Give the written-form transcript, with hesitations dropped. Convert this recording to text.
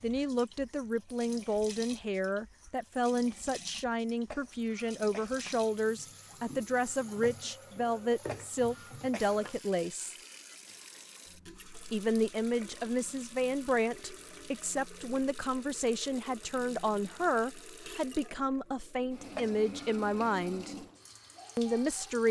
Then he looked at the rippling golden hair that fell in such shining profusion over her shoulders, at the dress of rich velvet, silk, and delicate lace. Even the image of Mrs. Van Brandt, except when the conversation had turned on her, had become a faint image in my mind. The mystery